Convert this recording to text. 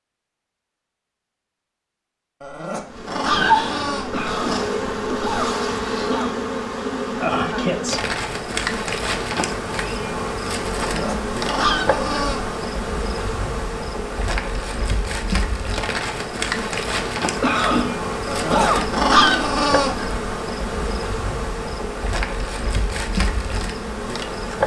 Kids.